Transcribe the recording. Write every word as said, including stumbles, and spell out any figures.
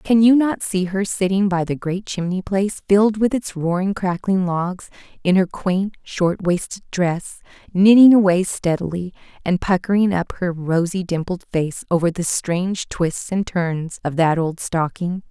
Can you not see her sitting by the great chimney place filled with its roaring, crackling logs, in her quaint, short-waisted dress, knitting away steadily and puckering up her rosy, dimpled face over the strange twists and turns of that old stocking?